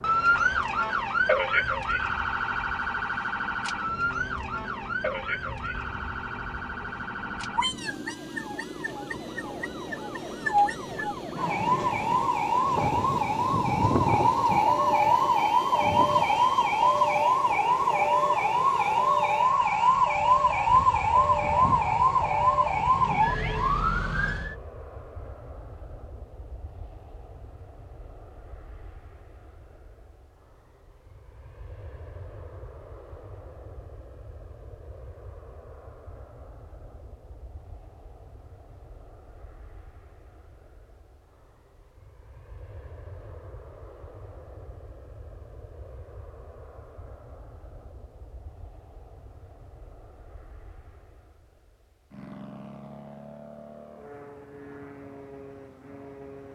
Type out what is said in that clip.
(no speech)